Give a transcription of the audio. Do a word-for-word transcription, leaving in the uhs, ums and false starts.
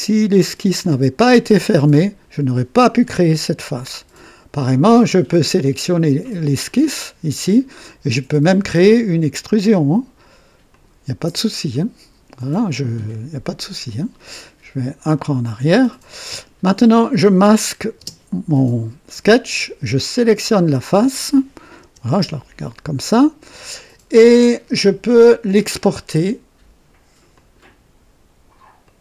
Si l'esquisse n'avait pas été fermée, je n'aurais pas pu créer cette face. Pareillement, je peux sélectionner l'esquisse ici, et je peux même créer une extrusion. Hein. Il n'y a pas de souci. Hein. Voilà, il n'y a pas de souci. Hein. Je vais un cran en arrière. Maintenant, je masque mon sketch, je sélectionne la face. Voilà, je la regarde comme ça. Et je peux l'exporter